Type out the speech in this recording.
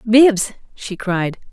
"Bibbs!" she cried.